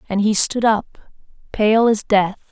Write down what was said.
And he stood up, pale as death,